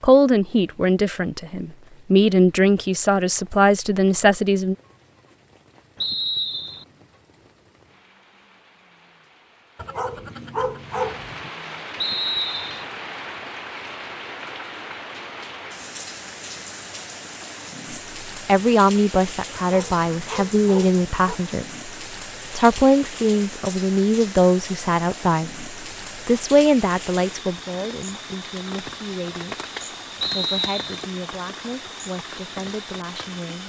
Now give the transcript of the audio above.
Cold and heat were indifferent to him. Meat and drink he sought as supplies to the necessities of Every omnibus that clattered by was heavily laden with passengers. Tarpaulins gleamed over the knees of those who sat outside. This way and that the lights were blurred into a misty radiance. Overhead was mere blackness, whence descended the lashing rain.